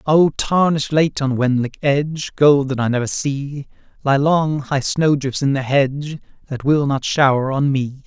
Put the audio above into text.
Oh, tarnished late on Wenlick edge, gold that I never see, lie long high snowdrifts in the hedge that will not shower on me.